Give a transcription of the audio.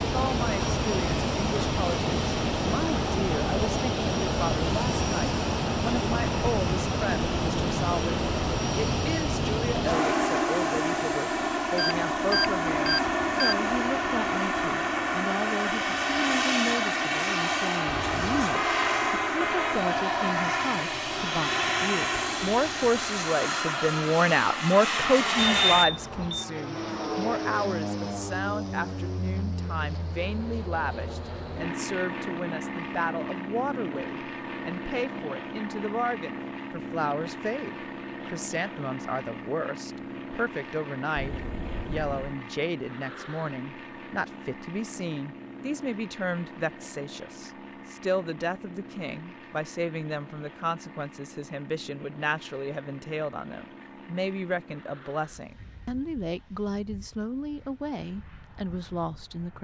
All my experience in English politics. My dear, I was thinking of your father last night. One of my oldest friends, Mr. Salvin. It is Julia Elliott, said old Lady Hibbert, holding out both her hands. So he looked that way too, and although he could see nothing noticeable in Stanley's demeanor, he never felt it in his heart to box his ears. More horses' legs have been worn out, more coachmen's lives consumed, more hours of sound afternoon time vainly lavished and served to win us the Battle of Waterloo, and pay for it into the bargain. For flowers fade. Chrysanthemums are the worst, perfect overnight, yellow and jaded next morning, not fit to be seen. These may be termed vexatious. Still, the death of the king, by saving them from the consequences his ambition would naturally have entailed on them, may be reckoned a blessing. Stanley Lake glided slowly away and was lost in the crowd.